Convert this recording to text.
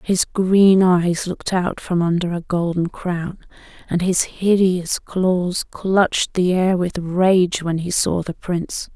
His green eyes looked out from under a golden crown, and his hideous claws clutched the air with rage when he saw the prince.